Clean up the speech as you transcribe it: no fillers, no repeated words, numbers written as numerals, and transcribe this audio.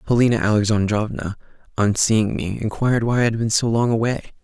Polina Alexandrovna, on seeing me, inquired why I had been so long away.